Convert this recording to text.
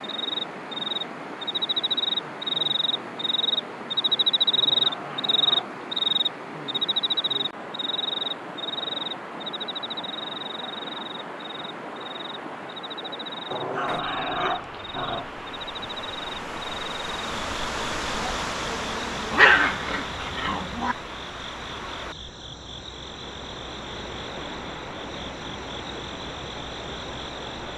(no speech)